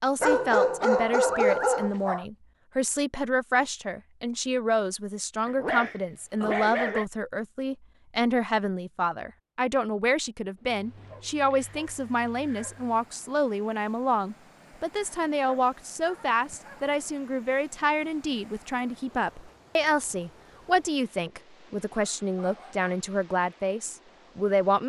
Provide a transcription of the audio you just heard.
Elsie felt in better spirits in the morning. Her sleep had refreshed her, and she arose with a stronger confidence in the love of both her earthly and her heavenly Father. I don't know where she could have been. She always thinks of my lameness and walks slowly when I am along. But this time they all walked so fast that I soon grew very tired indeed with trying to keep up. Hey, Elsie, what do you think? With a questioning look down into her glad face. Will they want me?